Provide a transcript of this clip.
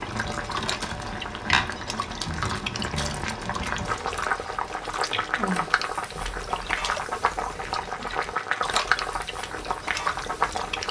(no speech)